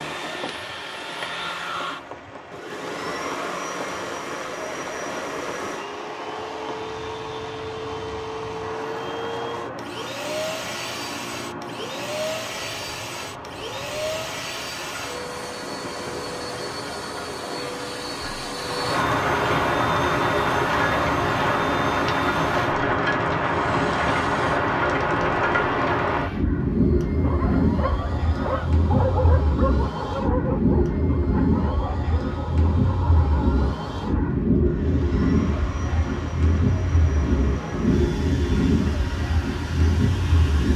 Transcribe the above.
(no speech)